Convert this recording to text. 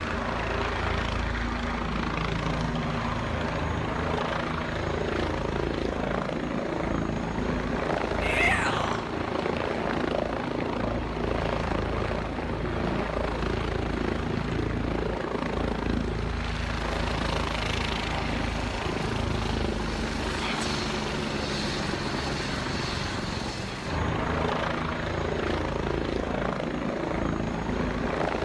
(no speech)